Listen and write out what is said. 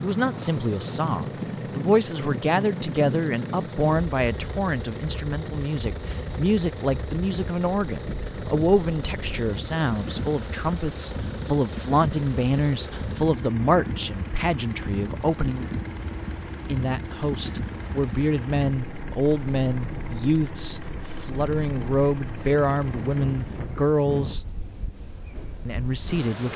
It was not simply a song. The voices were gathered together and upborne by a torrent of instrumental music, music like the music of an organ, a woven texture of sounds, full of trumpets, full of flaunting banners, full of the march and pageantry of opening. In that host were bearded men, old men, youths, fluttering robed, bare-armed women, girls, and receded, looking